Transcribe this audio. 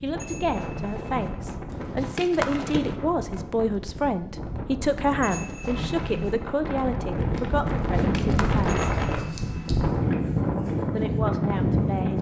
He looked again into her face, and seeing that indeed it was his boyhood's friend, he took her hand and shook it with a cordiality that forgot the presence in his house. Than it was now to bear his